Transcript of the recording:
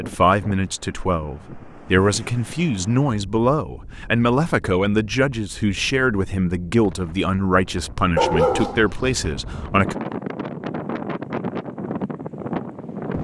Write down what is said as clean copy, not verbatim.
At 5 minutes to 12, there was a confused noise below, and Malefico and the judges who shared with him the guilt of the unrighteous punishment took their places on a